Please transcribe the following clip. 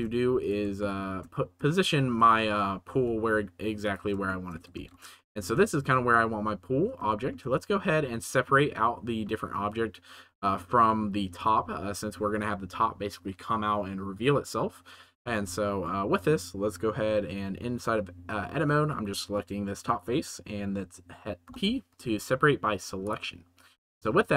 to do is position my pool exactly where I want it to be. And so this is kind of where I want my pool object. Let's go ahead and separate out the different object from the top, since we're going to have the top basically come out and reveal itself. And so with this, let's go ahead and inside of edit mode, I'm just selecting this top face, and that's hit P to separate by selection. So with that,